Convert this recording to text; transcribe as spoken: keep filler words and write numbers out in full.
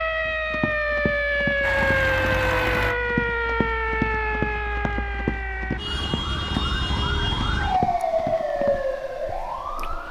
(no speech)